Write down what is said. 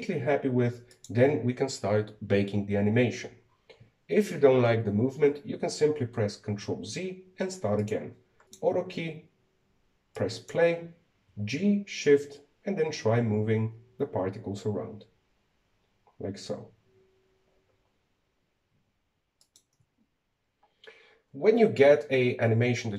happy with, then we can start baking the animation. If you don't like the movement, you can simply press Ctrl Z and start again. Auto key, press play, G, Shift, and then try moving the particles around, like so. When you get an animation that